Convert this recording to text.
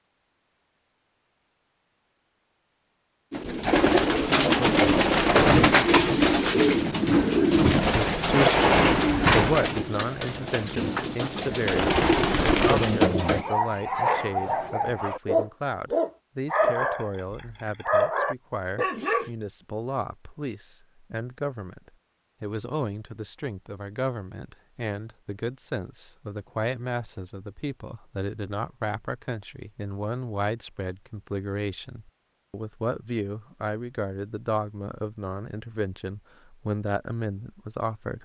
The what is non-intervention seems to vary as often as the light and shade of every fleeting cloud. These territorial inhabitants require municipal law, police, and government. It was owing to the strength of our government and the good sense of the quiet masses of the people that it did not wrap our country in one widespread conflagration. With what view I regarded the dogma of non-intervention when that amendment was offered.